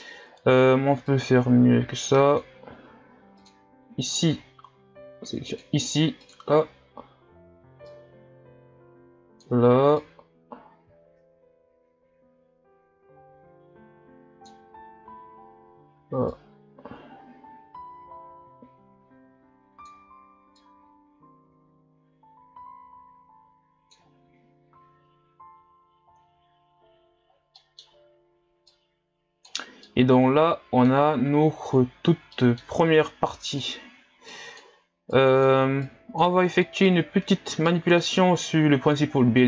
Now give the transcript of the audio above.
On peut faire mieux que ça. Ici, c'est ici, là, là. Là. Et donc là, on a notre toute première partie. On va effectuer une petite manipulation sur le principal build.